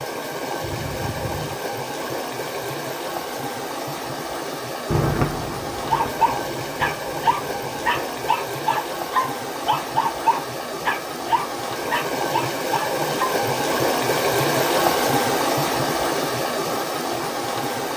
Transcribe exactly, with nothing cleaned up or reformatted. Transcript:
(no speech)